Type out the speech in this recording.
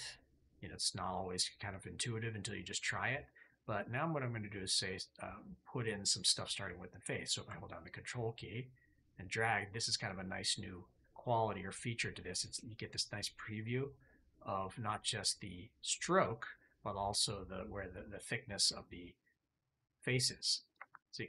it's not always kind of intuitive until you just try it. But now what I'm going to do is say, put in some stuff starting with the face. So if I hold down the Control key and drag, this is kind of a nice new quality or feature to this. You get this nice preview of not just the stroke, but also where the thickness of the face is.